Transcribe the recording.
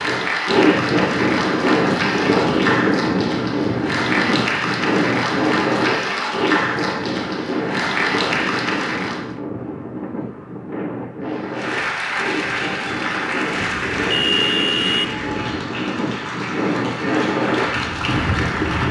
(no speech)